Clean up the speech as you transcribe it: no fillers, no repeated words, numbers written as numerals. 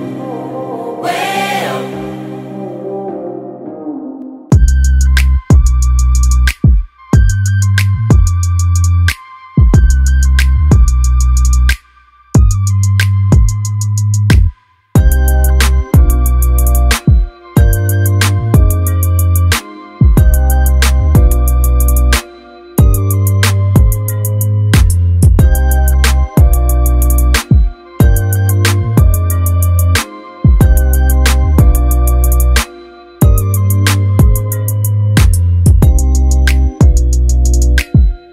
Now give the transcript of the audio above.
(no speech)